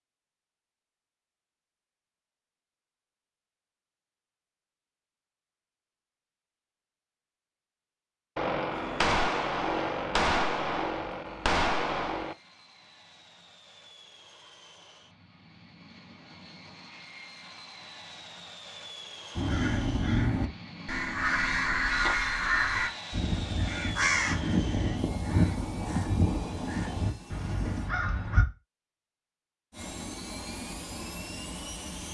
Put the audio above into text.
(no speech)